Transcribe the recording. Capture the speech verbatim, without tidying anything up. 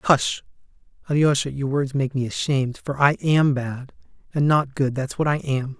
Hush! Alyosha, your words make me ashamed, for I am bad and not good. That's what I am.